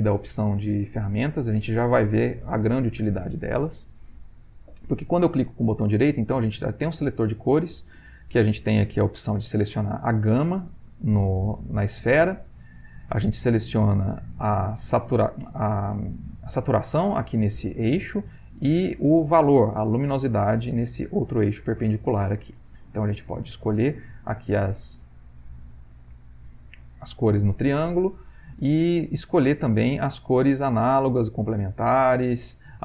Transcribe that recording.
da opção de ferramentas, a gente já vai ver a grande utilidade delas. Porque quando eu clico com o botão direito, então a gente já tem um seletor de cores, que a gente tem aqui a opção de selecionar a gama na esfera. A gente seleciona a saturação aqui nesse eixo e o valor, a luminosidade, nesse outro eixo perpendicular aqui. Então a gente pode escolher aqui as cores no triângulo e escolher também as cores análogas, complementares,